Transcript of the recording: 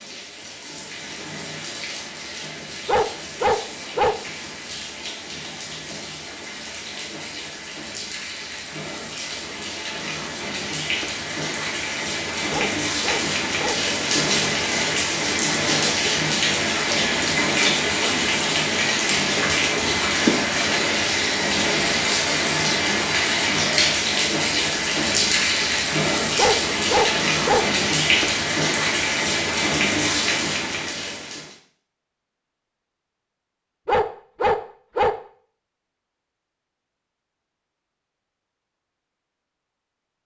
(no speech)